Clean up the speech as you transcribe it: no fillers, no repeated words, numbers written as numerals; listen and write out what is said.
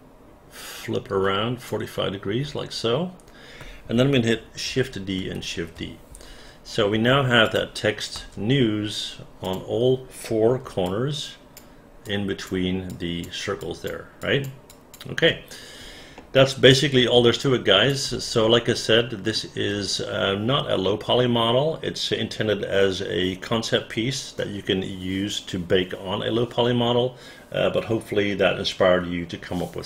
flip around 45 degrees like so, and then I'm going to hit Shift D and Shift D. So we now have that text news on all 4 corners in between the circles there, right? Okay, that's basically all there's to it, guys. So like I said, this is not a low poly model. It's intended as a concept piece that you can use to bake on a low poly model, but hopefully that inspired you to come up with